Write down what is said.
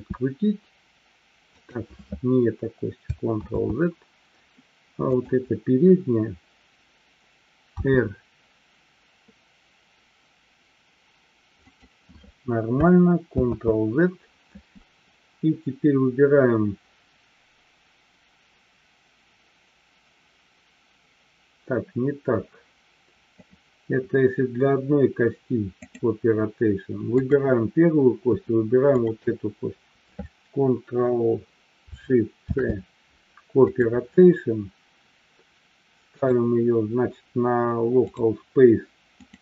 открутить. Так, не эта кость, Ctrl-Z. А вот это передняя. R. Нормально. Ctrl-Z. И теперь выбираем. Так, не так. Это если для одной кости Copy Rotation. Выбираем первую кость, выбираем вот эту кость. Ctrl-Shift-C. Copy Rotation. Ставим ее, значит, на Local Space